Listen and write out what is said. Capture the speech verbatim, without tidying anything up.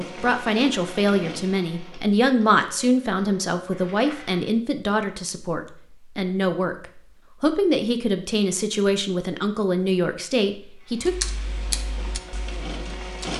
brought financial failure to many, and young Mott soon found himself with a wife and infant daughter to support, and no work. Hoping that he could obtain a situation with an uncle in New York State, he took